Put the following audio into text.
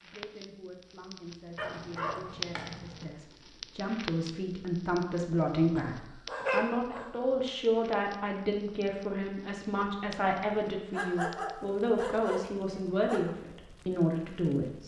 Clayton, who had flung himself into a chair at his desk, jumped to his feet and thumped his blotting pad. I'm not at all sure that I didn't care for him as much as I ever did for you, although of course he wasn't worthy of it in order to do it.